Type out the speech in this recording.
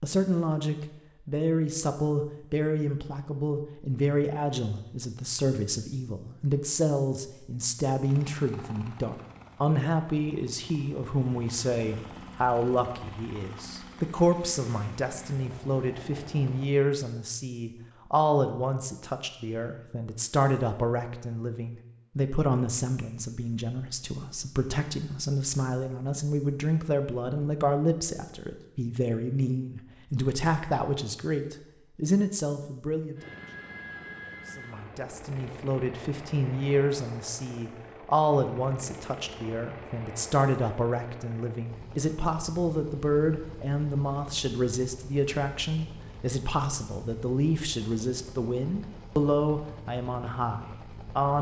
A certain logic, very supple, very implacable, and very agile, is at the service of evil, and excels in stabbing truth in the dark. Unhappy is he of whom we say, how lucky he is. The corpse of my destiny floated 15 years on the sea. All at once it touched the earth, and it started up erect and living. They put on the semblance of being generous to us, of protecting us, and of smiling on us, and we would drink their blood and lick our lips after it. Be very mean, and to attack that which is great is in itself a brilliant action. So my destiny floated 15 years on the sea. All at once it touched the earth, and it started up erect and living. Is it possible that the bird and the moth should resist the attraction? Is it possible that the leaf should resist the wind? Below, I am on high. On